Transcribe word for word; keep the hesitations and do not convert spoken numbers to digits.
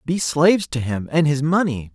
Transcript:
Be slaves to him and his money.